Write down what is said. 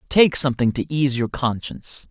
Take something to ease your conscience.